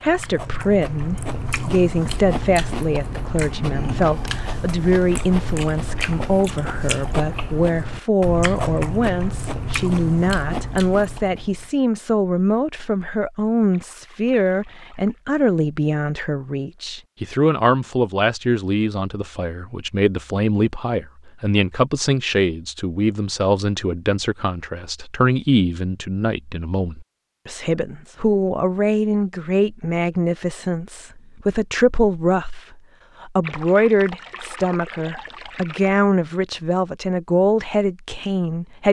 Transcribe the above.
Pastor Prynne, gazing steadfastly at the clergyman, felt a dreary influence come over her, but wherefore or whence she knew not, unless that he seemed so remote from her own sphere and utterly beyond her reach. He threw an armful of last year's leaves onto the fire, which made the flame leap higher, and the encompassing shades to weave themselves into a denser contrast, turning eve into night in a moment. Miss Hibbins, who, arrayed in great magnificence, with a triple ruff, a broidered stomacher, a gown of rich velvet, and a gold-headed cane, had